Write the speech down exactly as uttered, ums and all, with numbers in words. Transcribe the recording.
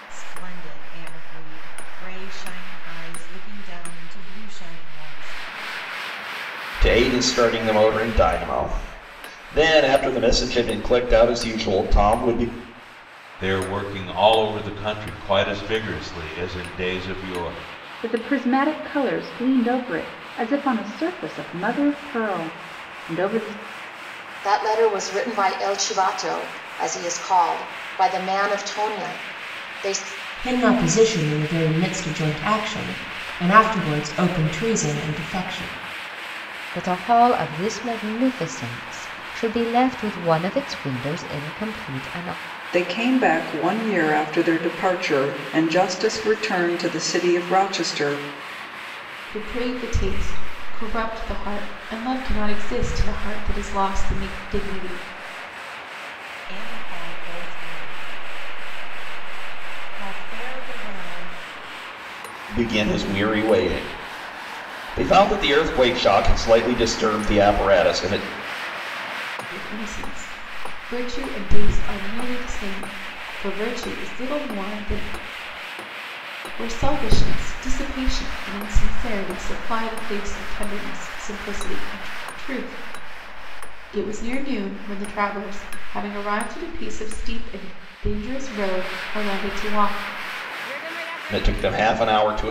Splendid, Anne agreed, gray shining eyes looking down into blue shining ones. Dade is starting the motor in dynamo. Then, after the message had been clicked out as usual, Tom would be... They're working all over the country quite as vigorously as in days of yore. But the prismatic colors gleamed over it, as if on a surface of mother of pearl. And over the... That letter was written by El Chivato, as he is called, by the man of Tonia. They... In opposition in the very midst of joint action, and afterwards open treason and defection. But a hall of this magnificence should be left with one of its windows incomplete and... They came back one year after their departure, and justice returned to the city of Rochester. Deprave the taste, corrupt the heart, and love cannot exist in a heart that has lost the dignity. Begin his weary waiting. They found that the earthquake shock had slightly disturbed the apparatus, and it... Innocence. Virtue and base are nearly the same, for virtue is little more than where selfishness, dissipation, and insincerity supply the place of tenderness, simplicity, and truth. It was near noon when the travelers, having arrived at a piece of steep and dangerous road, were landed to walk. It took them half an hour to